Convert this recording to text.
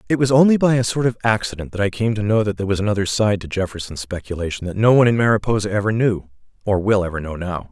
It was only by a sort of accident that I came to know that there was another side to Jefferson's speculation that no one in Mariposa ever knew, or will ever know now.